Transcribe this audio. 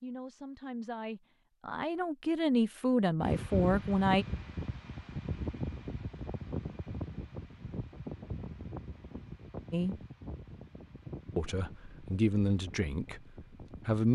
Sometimes I don't get any food on my fork when I water and given them to drink, have a